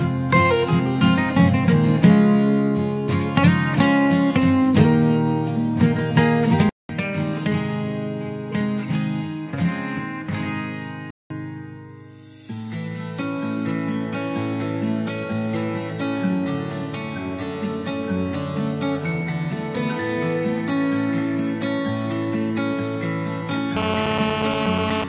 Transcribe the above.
(no speech)